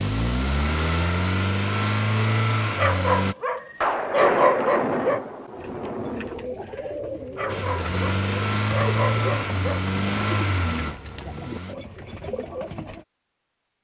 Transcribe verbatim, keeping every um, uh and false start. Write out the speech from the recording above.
(no speech)